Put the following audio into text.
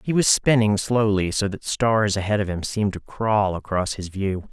He was spinning slowly so that stars ahead of him seemed to crawl across his view.